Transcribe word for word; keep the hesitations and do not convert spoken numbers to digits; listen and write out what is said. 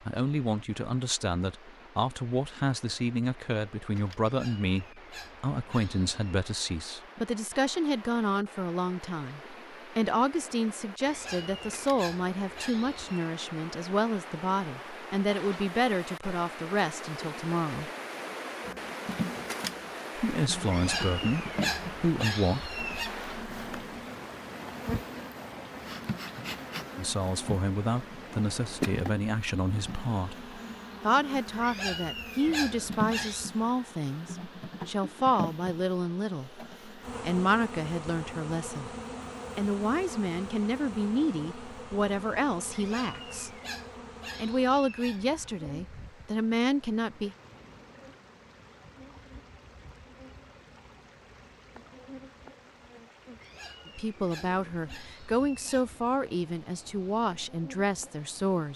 I only want you to understand that after what has this evening occurred between your brother and me, our acquaintance had better cease." But the discussion had gone on for a long time, and Augustine suggested that the soul might have too much nourishment as well as the body, and that it would be better to put off the rest until tomorrow. "Who is Florence Burton? Who and what?" Solves for him without the necessity of any action on his part. God had taught her that he who despises small things shall fall by little and little, and Monica had learnt her lesson. And the wise man can never be needy, whatever else he lacks. And we all agreed yesterday that a man cannot be people about her, going so far even as to wash and dress their sores.